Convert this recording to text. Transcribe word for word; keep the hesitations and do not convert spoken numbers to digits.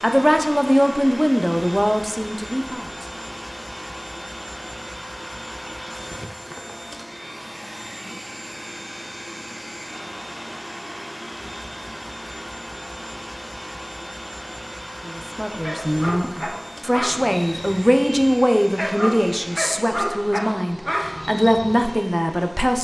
At the rattle of the opened window, the world seemed to leap out. Fresh wave, a raging wave of humiliation swept through his mind and left nothing there but a person